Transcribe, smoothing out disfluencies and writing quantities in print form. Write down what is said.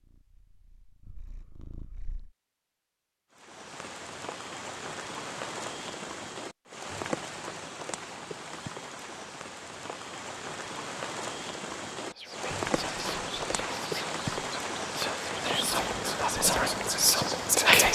(no speech)